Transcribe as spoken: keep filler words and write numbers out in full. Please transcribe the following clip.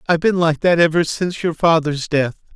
I've been like that ever since your father's death.